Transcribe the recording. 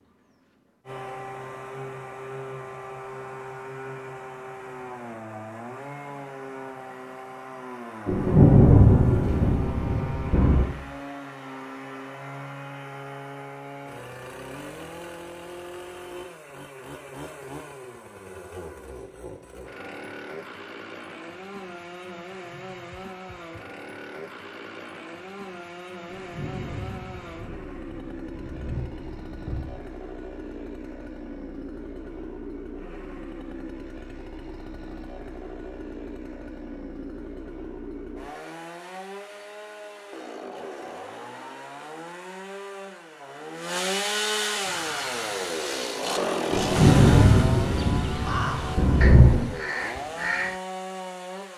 (no speech)